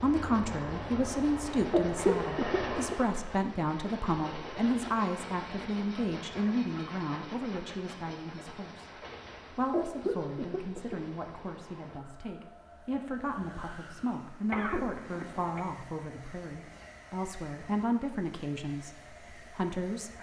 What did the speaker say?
On the contrary, he was sitting stooped in the saddle, his breast bent down to the pommel, and his eyes actively engaged in reading the ground over which he was guiding his horse. While thus absorbed in considering what course he had best take, he had forgotten the puff of smoke and the report heard far off over the prairie. Elsewhere, and on different occasions, hunters,